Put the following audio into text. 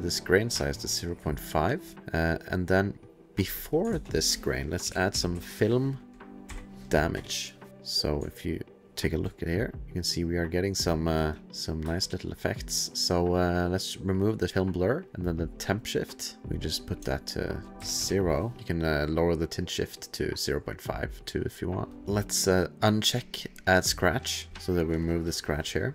this grain size to 0.5. And then before this grain, let's add some film damage. So if you take a look at here, you can see we are getting some nice little effects. So let's remove the film blur, and then the temp shift, we just put that to 0. You can lower the tint shift to 0.5 too if you want. Let's uncheck add scratch so that we remove the scratch here.